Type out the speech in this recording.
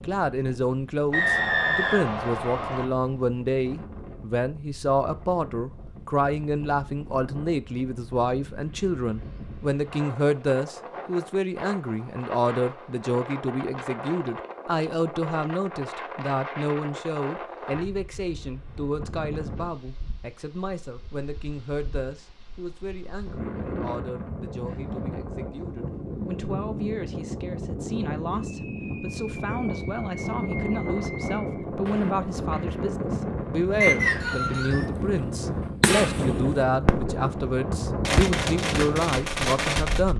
Clad in his own clothes, the prince was walking along one day when he saw a potter crying and laughing alternately with his wife and children. When the king heard this, he was very angry and ordered the jogi to be executed. I ought to have noticed that no one showed any vexation towards Kailas Babu except myself. When the king heard this, he was very angry and ordered the jogi to be executed. When 12 years he scarce had seen, I lost him. But so found as well I saw he could not lose himself, but went about his father's business. Beware, continued the prince, lest you do that which afterwards you would think your right not to have done.